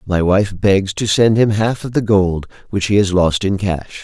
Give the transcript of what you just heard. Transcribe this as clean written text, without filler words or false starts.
My wife begs to send him half of the gold which he has lost in cash.